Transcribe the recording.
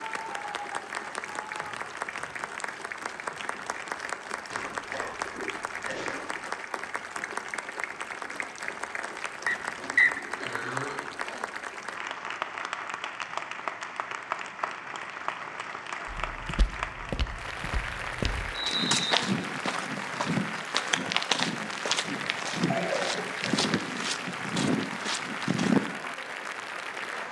(no speech)